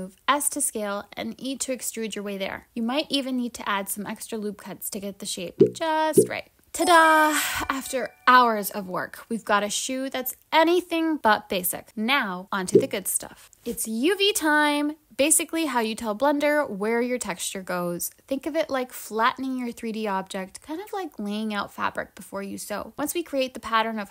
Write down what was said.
S to scale, and E to extrude your way there. You might even need to add some extra loop cuts to get the shape just right. Ta-da! After hours of work, we've got a shoe that's anything but basic. Now, onto the good stuff. It's UV time! Basically how you tell Blender where your texture goes. Think of it like flattening your 3D object, kind of like laying out fabric before you sew. Once we create the pattern of